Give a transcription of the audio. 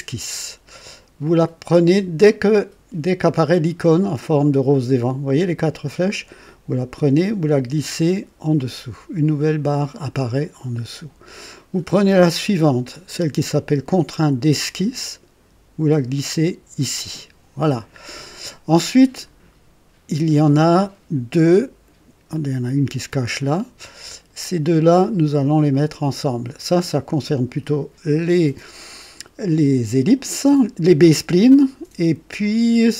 esquisse. Vous la prenez dès qu'apparaît l'icône en forme de rose des vents. Vous voyez les 4 flèches? Vous la prenez, vous la glissez en dessous. Une nouvelle barre apparaît en dessous. Vous prenez la suivante, celle qui s'appelle contrainte d'esquisse. Vous la glissez ici. Voilà. Ensuite, il y en a 2. Il y en a une qui se cache là. Ces 2-là, nous allons les mettre ensemble. Ça concerne plutôt les ellipses, les B-splines, et puis